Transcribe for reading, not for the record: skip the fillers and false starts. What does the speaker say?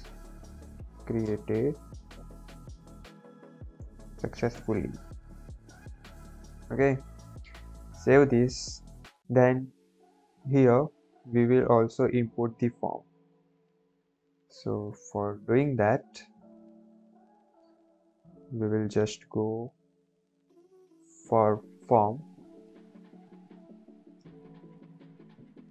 created successfully. Okay, save this. Then here we will also import the form. So for doing that, we will just go for form,